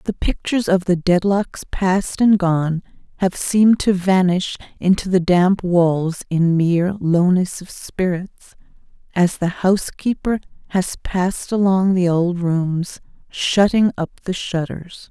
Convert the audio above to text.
The pictures of the deadlocks past and gone have seemed to vanish into the damp walls in mere lowness of spirits, as the housekeeper has passed along the old rooms, shutting up the shutters.